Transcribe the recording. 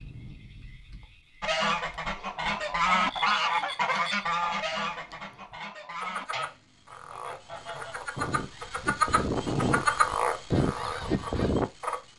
(no speech)